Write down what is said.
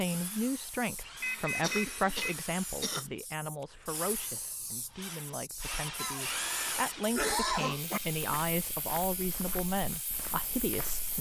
obtains new strength from every fresh example of the animal's ferocious and demon-like propensities, at length became, in the eyes of all reasonable men, a hideous